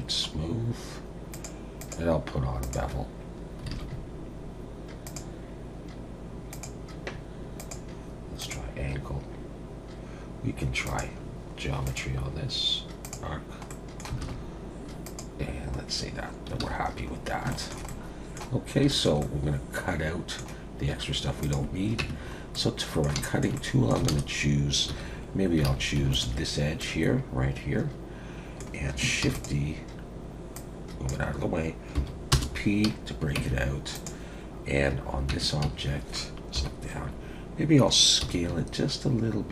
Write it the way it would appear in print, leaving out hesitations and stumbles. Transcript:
Smooth. And I'll put on a bevel. Let's try ankle. We can try geometry on this arc. And let's say that we're happy with that. Okay, so we're going to cut out the extra stuff we don't need. So for my cutting tool, I'm going to choose, maybe I'll choose this edge here, right here, and Shift-D, move it out of the way, P to break it out, and on this object, slip down, maybe I'll scale it just a little bit.